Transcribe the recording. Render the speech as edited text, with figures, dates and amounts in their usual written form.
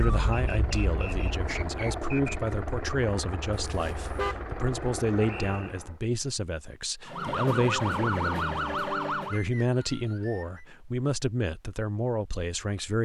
The high ideal of the Egyptians, as proved by their portrayals of a just life, the principles they laid down as the basis of ethics, the elevation of women among men, their humanity in war, we must admit that their moral place ranks very